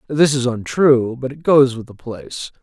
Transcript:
This is untrue, but it goes with the place.